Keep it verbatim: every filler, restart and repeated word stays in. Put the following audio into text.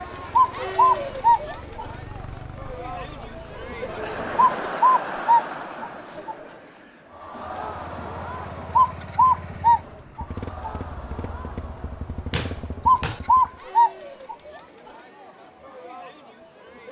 (no speech)